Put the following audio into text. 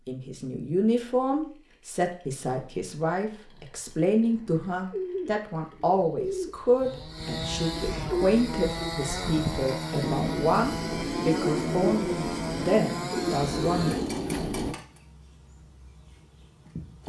in his new uniform, sat beside his wife, explaining to her that one always could and should be acquainted with people about one, because only then does one know.